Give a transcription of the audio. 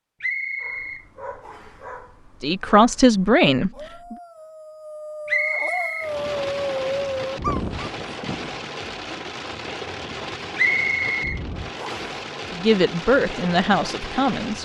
It crossed his brain. Give it birth in the House of Commons.